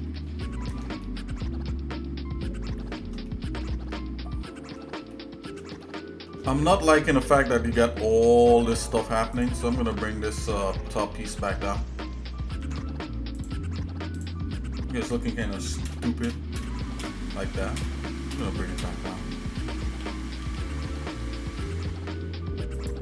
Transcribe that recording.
I'm not liking the fact that you got all this stuff happening, so I'm gonna bring this top piece back down. It's looking kind of stupid like that. I'm gonna bring it back down.